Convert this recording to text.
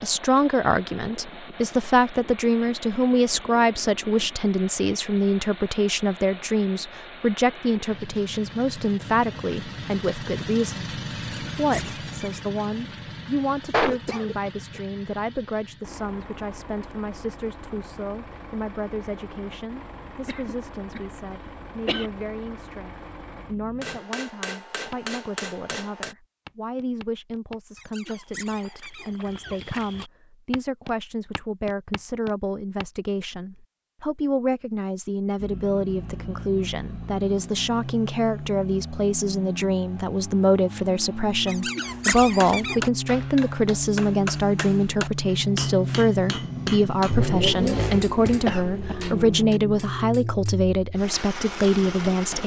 A stronger argument is the fact that the dreamers to whom we ascribe such wish tendencies from the interpretation of their dreams reject the interpretations most emphatically and with good reason. "What," says the one, "you want to prove to me by this dream that I begrudge the sums which I spent for my sister's trousseau or my brother's education? This resistance," we said, "may be of varying strength, enormous at one time, quite negligible at another. Why these wish impulses come just at night, and whence they come, these are questions which will bear considerable investigation. I hope you will recognize the inevitability of the conclusion that it is the shocking character of these places in the dream that was the motive for their suppression. Above all, we can strengthen the criticism against our dream interpretations still further. He of our profession, and according to her, originated with a highly cultivated and respected lady of advanced